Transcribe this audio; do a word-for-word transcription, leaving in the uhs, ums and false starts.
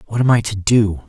What am I to do?